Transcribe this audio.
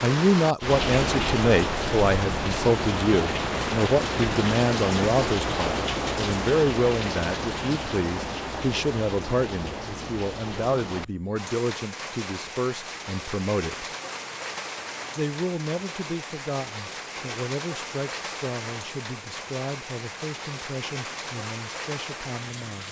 I knew not what answer to make till I had consulted you, nor what to demand on the author's part, but am very willing that, if you please, he should have a part in it, as he will undoubtedly be more diligent to disperse and promote it. They rule never to be forgotten, that whatever strikes strongly should be described while the first impression remains fresh upon the mind.